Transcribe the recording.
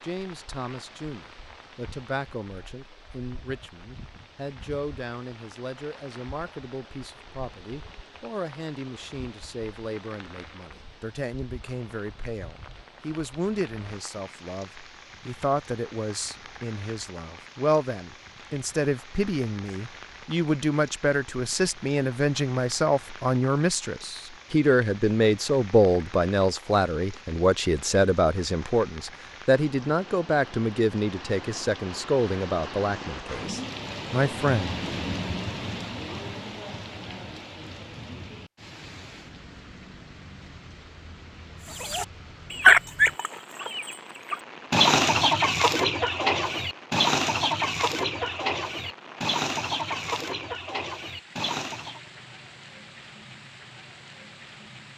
James Thomas Jr., the tobacco merchant in Richmond, had Joe down in his ledger as a marketable piece of property or a handy machine to save labor and make money. D'Artagnan became very pale. He was wounded in his self-love. He thought that it was in his love. Well then, instead of pitying me, you would do much better to assist me in avenging myself on your mistress. Peter had been made so bold by Nell's flattery and what she had said about his importance that he did not go back to McGivney to take his second scolding about the Lackman case. My friend.